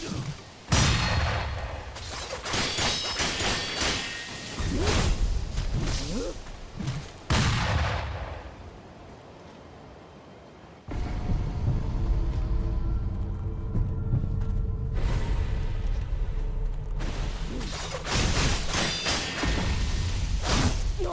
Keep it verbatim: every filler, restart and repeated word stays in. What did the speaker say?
(no speech)